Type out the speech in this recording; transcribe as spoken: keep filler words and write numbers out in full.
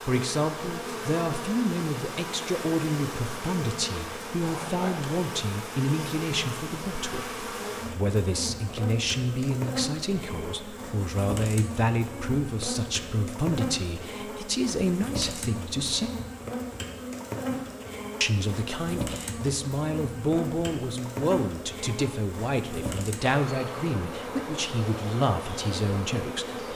For example, there are few men of extraordinary profundity who are found wanting in an inclination for the bottle. Whether this inclination be an exciting cause, or rather a valid proof of such profundity, it is a nice thing to say. Of the kind, the smile of Bourbon was wont to differ widely from the downright grin with which he would laugh at his own jokes,